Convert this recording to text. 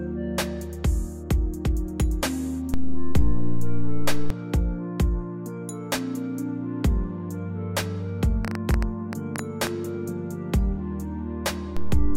(no speech)